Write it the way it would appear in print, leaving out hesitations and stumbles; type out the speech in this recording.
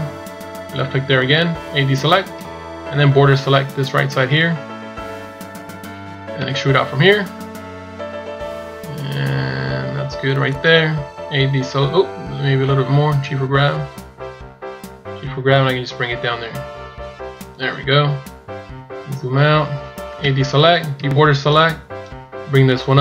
Left click there again, AD select, and then border select this right side here, and extrude out from here. And that's good right there. AD select, oh, maybe a little bit more, G for grab. G for grab, and I can just bring it down there. There we go. Zoom out, AD select, deborder select, bring this one up.